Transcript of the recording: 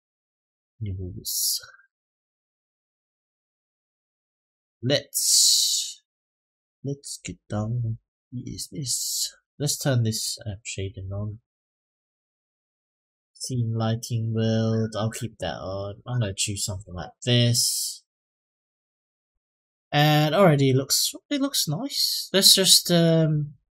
news. Let's get down to business. Let's turn this app shading on. Theme lighting world, I'll keep that on. I'm gonna choose something like this. And already it looks nice. Let's just